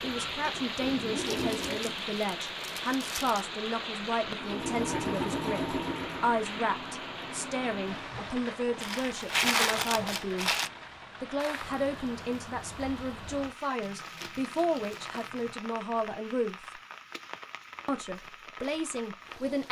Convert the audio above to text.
He was crouching dangerously close to the lip of the ledge, hands clasped and knuckles white with the intensity of his grip, eyes rapt, staring, upon the verge of worship even as I had been. The globe had opened into that splendour of dual fires, before which had floated Norhala and Ruth. Archer, blazing with an